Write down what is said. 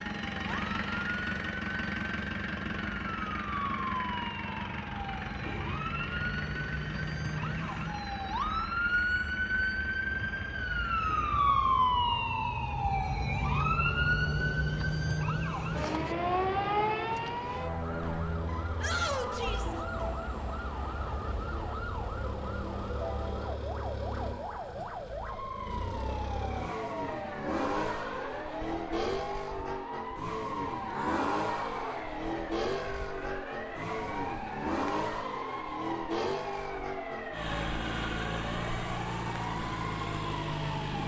(no speech)